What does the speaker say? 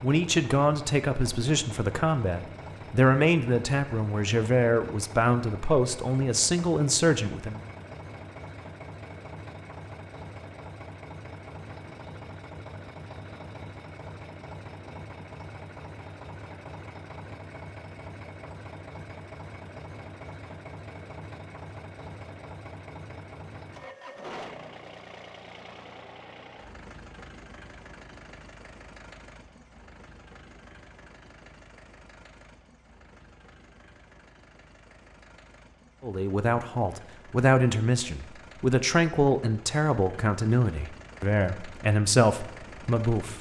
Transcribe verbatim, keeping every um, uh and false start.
When each had gone to take up his position for the combat, there remained in the taproom where Javert was bound to the post only a single insurgent with him. Without halt, without intermission, with a tranquil and terrible continuity. Javert and himself, Mabeuf,